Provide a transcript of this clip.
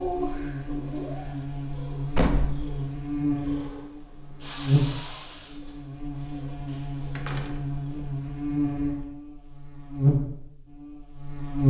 (no speech)